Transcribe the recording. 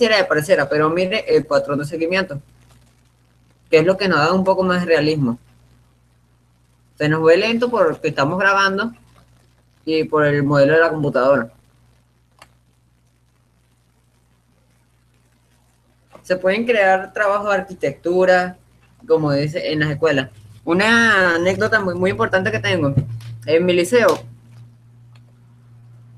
de pareciera, pero mire el patrón de seguimiento, que es lo que nos da un poco más de realismo. Se nos ve lento porque estamos grabando y por el modelo de la computadora. Se pueden crear trabajos de arquitectura, como dice en las escuelas. Una anécdota muy importante que tengo en mi liceo.